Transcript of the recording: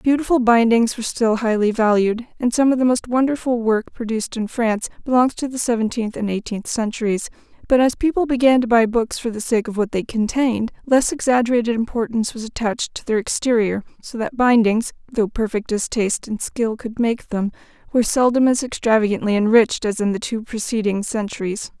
Beautiful bindings were still highly valued, and some of the most wonderful work produced in France belongs to the 17th and 18th centuries. But as people began to buy books for the sake of what they contained, less exaggerated importance was attached to their exterior, so that bindings, though perfect as taste and skill could make them, were seldom as extravagantly enriched as in the 2 preceding centuries.